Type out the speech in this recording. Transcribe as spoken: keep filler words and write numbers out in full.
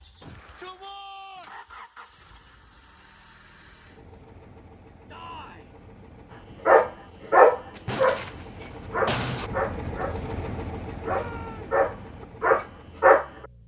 Come on! Die!